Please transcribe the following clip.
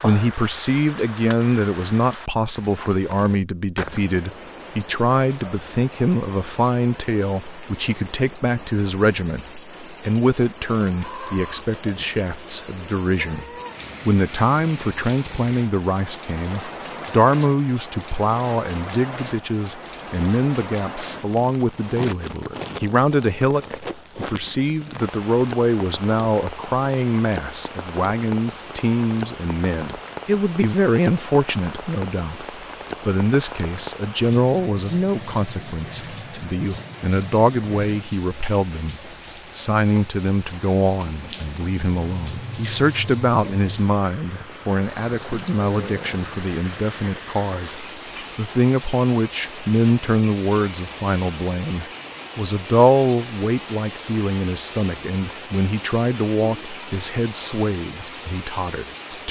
When he perceived again that it was not possible for the army to be defeated, he tried to bethink him of a fine tale which he could take back to his regiment, and with it turn the expected shafts of derision. When the time for transplanting the rice came, Dharmu used to plow and dig the ditches and mend the gaps along with the day laborer. He rounded a hillock and perceived that the roadway was now a crying mass of wagons, teams, and men. It would be very unfortunate, no doubt, but in this case a general was of no consequence to the youth. In a dogged way he repelled them, signing to them to go on and leave him alone. He searched about in his mind for an adequate malediction for the indefinite cause. The thing upon which men turn the words of final blame was a dull, weight-like feeling in his stomach, and when he tried to walk, his head swayed and he tottered.